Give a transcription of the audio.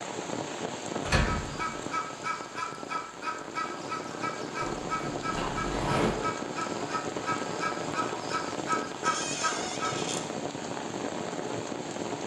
(no speech)